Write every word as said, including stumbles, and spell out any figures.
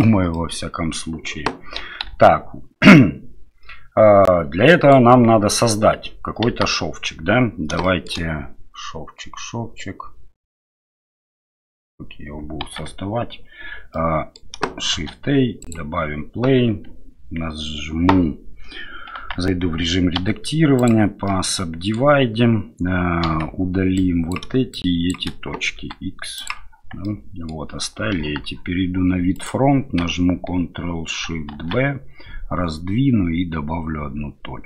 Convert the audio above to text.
Думаю, во всяком случае. Так. Для этого нам надо создать какой-то шовчик, да? Давайте шовчик, шовчик. Как я его буду создавать? Shift-A, добавим plane, нажму, зайду в режим редактирования, по subdivide, удалим вот эти и эти точки X. Вот, оставили эти. Перейду на вид фронт, нажму контрол шифт бэ, раздвину и добавлю одну точку.